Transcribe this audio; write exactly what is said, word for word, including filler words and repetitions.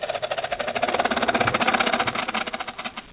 (no speech)